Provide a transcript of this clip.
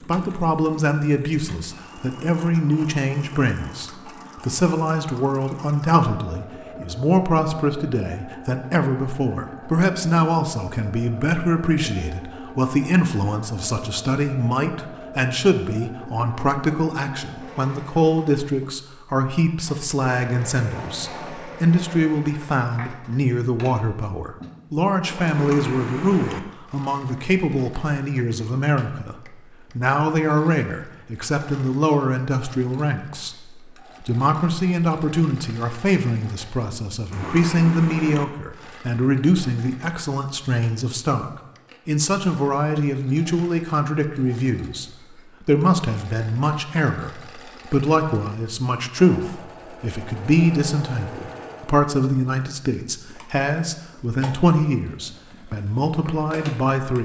Despite the problems and the abuses that every new change brings, the civilized world undoubtedly is more prosperous today than ever before. Perhaps now also can be better appreciated what the influence of such a study might and should be on practical action. When the coal districts are heaps of slag and cinders, industry will be found near the water power. Large families were the rule among the capable pioneers of America. Now they are rare, except in the lower industrial ranks. Democracy and opportunity are favoring this process of increasing the mediocre and reducing the excellent strains of stock. In such a variety of mutually contradictory views, there must have been much error, but likewise much truth, if it could be disentangled. Parts of the United States has, within 20 years, been multiplied by 3.